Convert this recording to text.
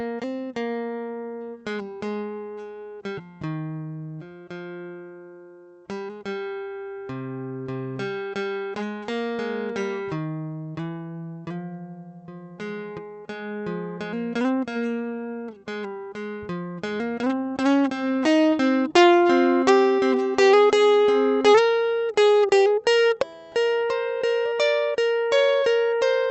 (no speech)